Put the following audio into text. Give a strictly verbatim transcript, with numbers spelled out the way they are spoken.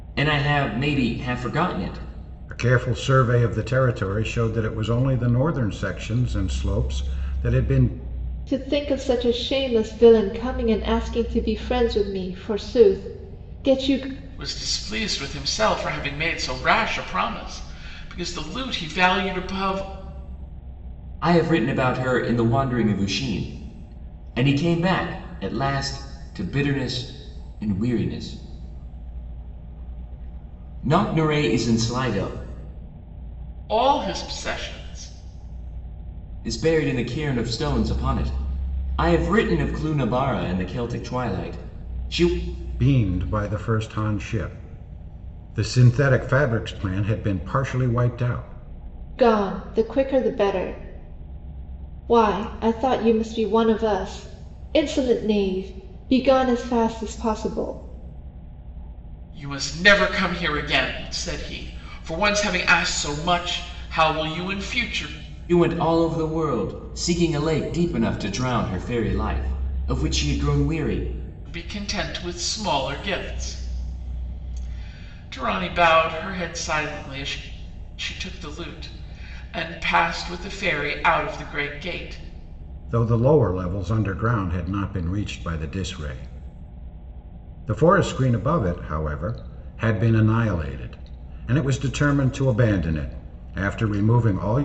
and I have maybe have forgotten it. A careful survey of the territory showed that it was only the northern sections and slopes that had been... To think of such a shameless villain coming and asking to be friends with me, forsooth. Get you... was displeased with himself for having made so rash a promise, because the lute he valued above... I have written about her in The Wandering of Usheen, and he came back, at last, to bitterness and weariness. Knocknarea is in Sligo. All his possessions is buried in the cairn of stones upon it. I have written of Clunabara in the Celtic twilight. She... beamed by the first Han ship. The synthetic fabrics plant had been partially wiped out. Gone. The quicker the better. Why, I thought you must be one of us. Insolent knave, be gone as fast as possible. You must never come here again, said he. For once having asked so much, how will you in future? You went all over the world, seeking a lake deep enough to drown her fairy life, of which she had grown weary. Be content with smaller gifts. Tarani bowed her head silently as she, she took the lute, and passed with the fairy out of the great gate. Though the lower levels underground had not been reached by the Disray. The forest screen above it, however, had been annihilated, and it was determined to abandon it after removing all